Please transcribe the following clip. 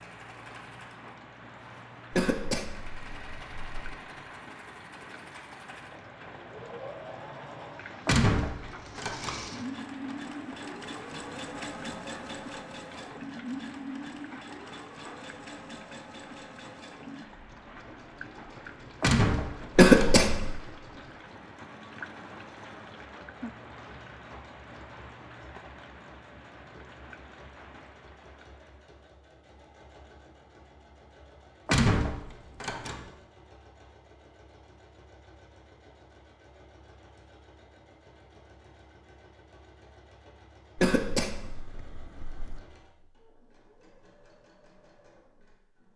(no speech)